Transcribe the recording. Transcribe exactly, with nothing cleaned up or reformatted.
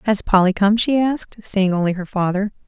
"Has Polly come?" she asked, seeing only her father.